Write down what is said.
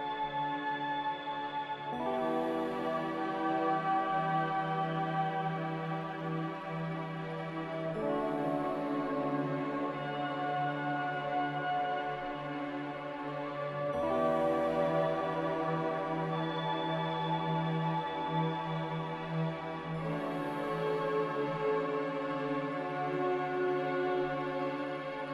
(no speech)